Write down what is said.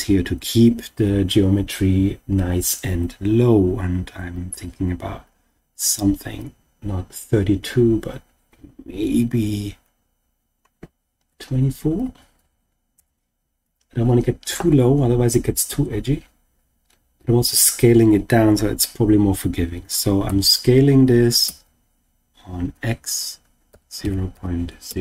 here to keep the geometry nice and low, and I'm thinking about something not 32 but maybe 24. I don't want to get too low, otherwise it gets too edgy. I'm also scaling it down, so it's probably more forgiving. So I'm scaling this on X 0.0.